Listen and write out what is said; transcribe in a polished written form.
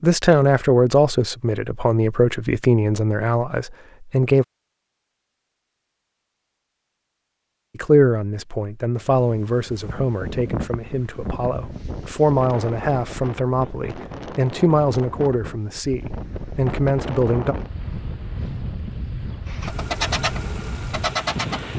This town afterwards also submitted upon the approach of the Athenians and their allies, and gave clearer on this point than the following verses of Homer taken from a hymn to Apollo: 4.5 miles from Thermopylae, and 2.25 miles from the sea, and commenced building